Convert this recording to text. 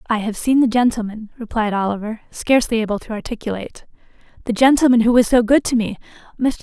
"I have seen the gentleman," replied Oliver, scarcely able to articulate. "The gentleman who was so good to me, Mr.